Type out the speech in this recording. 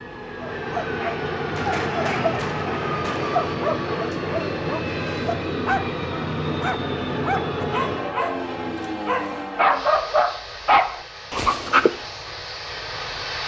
(no speech)